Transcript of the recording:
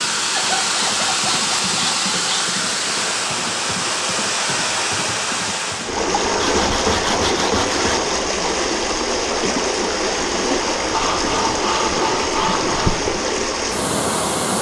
(no speech)